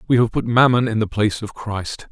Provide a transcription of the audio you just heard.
We have put mammon in the place of Christ.